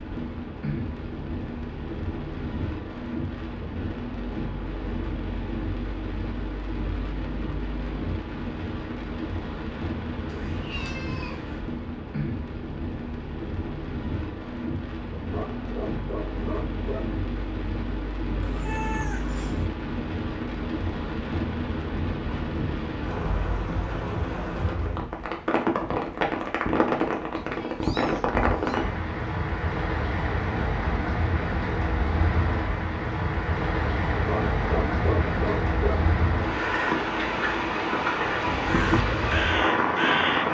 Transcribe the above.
(no speech)